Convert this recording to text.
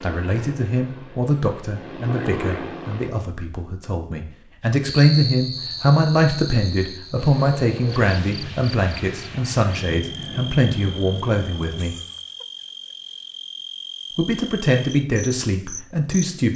I related to him what the doctor and the vicar and the other people had told me, and explained to him how my life depended upon my taking brandy and blankets and sunshades and plenty of warm clothing with me. We'd be to pretend to be dead asleep and too stupid